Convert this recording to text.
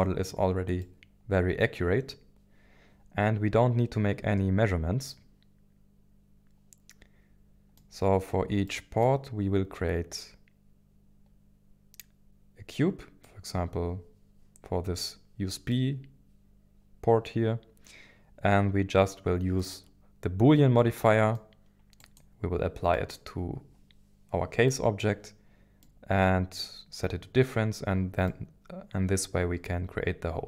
model is already very accurate and we don't need to make any measurements. So for each port we will create a cube, for example for this USB port here, and we just will use the Boolean modifier. We will apply it to our case object and set it to difference, and this way we can create the hole.